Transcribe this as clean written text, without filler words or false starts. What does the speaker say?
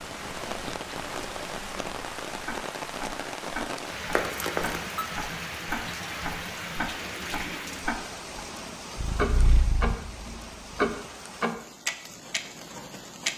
(no speech)